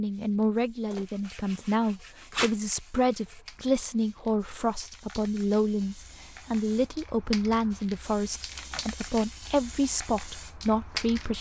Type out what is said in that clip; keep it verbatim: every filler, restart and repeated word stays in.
and more regularly than it comes now. There was a spread of glistening hoar frost upon the lowlands and the little open lands in the forest, and upon every spot not tree